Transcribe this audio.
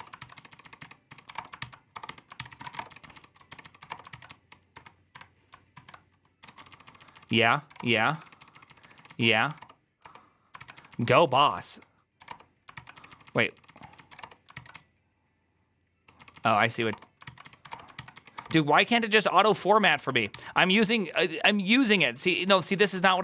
Yeah. Go, boss. Wait. Oh, I see what... Dude, why can't it just auto-format for me? I'm using it. See, this is not what